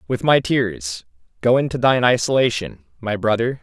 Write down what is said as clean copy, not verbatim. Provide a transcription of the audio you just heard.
With my tears, go into thine isolation, my brother,